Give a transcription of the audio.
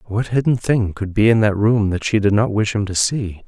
What hidden thing could be in that room that she did not wish him to see?